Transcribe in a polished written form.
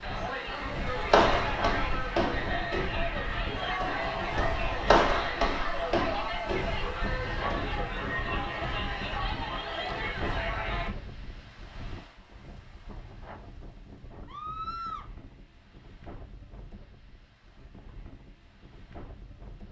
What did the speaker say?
(no speech)